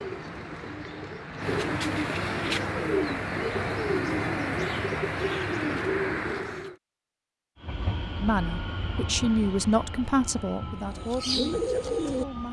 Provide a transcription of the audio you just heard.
Manner, which she knew was not compatible with that ordinary